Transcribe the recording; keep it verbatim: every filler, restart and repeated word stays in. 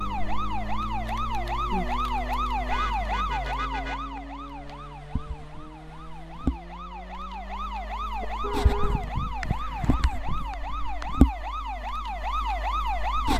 You